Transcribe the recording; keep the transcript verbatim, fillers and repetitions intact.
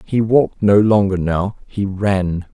He walked no longer now, he ran.